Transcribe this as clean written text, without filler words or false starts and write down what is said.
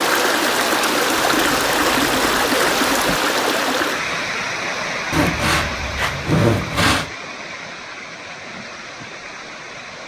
(no speech)